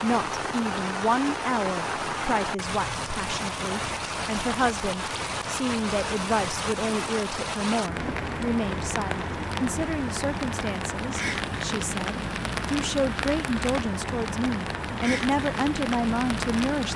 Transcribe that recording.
Not even 1 hour, cried his wife passionately, and her husband, seeing that advice would only irritate her more, remained silent. Considering the circumstances, she said, you showed great indulgence towards me, and it never entered my mind to nourish